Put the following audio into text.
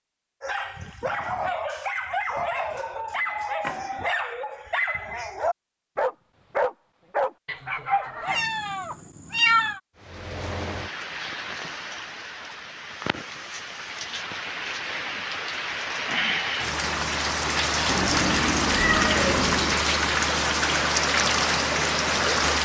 (no speech)